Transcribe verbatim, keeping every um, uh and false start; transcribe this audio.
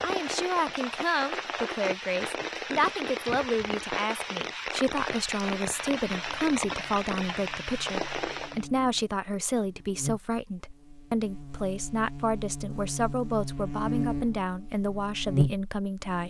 I am sure I can come, declared Grace, and I think it's lovely of you to ask me. She thought Estrella was stupid and clumsy to fall down and break the pitcher, and now she thought her silly to be so frightened. Landing place not far distant where several boats were bobbing up and down in the wash of the incoming tide.